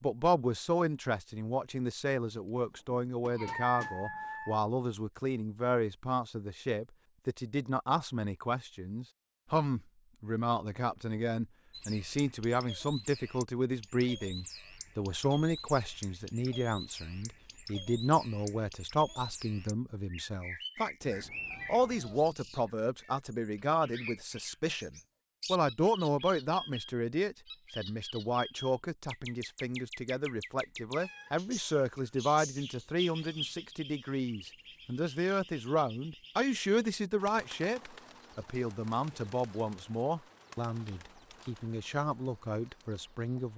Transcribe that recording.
But Bob was so interested in watching the sailors at work stowing away the cargo while others were cleaning various parts of the ship that he did not ask many questions. "Hum," remarked the captain again, and he seemed to be having some difficulty with his breathing. There were so many questions that needed answering, he did not know where to stop asking them of himself. "Fact is, all these water proverbs are to be regarded with suspicion." "Well, I don't know about that, Mr. Idiot," said Mr. Whitechoker, tapping his fingers together reflectively. "Every circle is divided into 360 degrees, and as the earth is round—" "Are you sure this is the right ship?" appealed the man to Bob once more. Landed, keeping a sharp lookout for a spring of